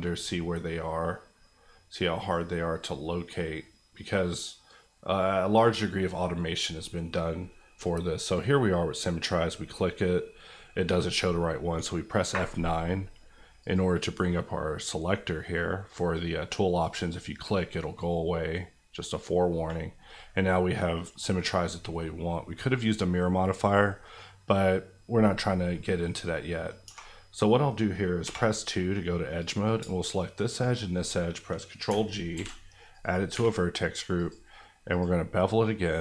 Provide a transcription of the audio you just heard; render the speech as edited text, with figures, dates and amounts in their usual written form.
see where they are, see how hard they are to locate, because a large degree of automation has been done for this. So here we are with Symmetrize. We click it, it doesn't show the right one, so we press F9 in order to bring up our selector here for the tool options. If you click, it'll go away, just a forewarning. And now we have Symmetrize it the way we want. We could have used a mirror modifier, but we're not trying to get into that yet. So what I'll do here is press 2 to go to edge mode, and we'll select this edge and this edge, press Ctrl G, add it to a vertex group, and we're going to bevel it again.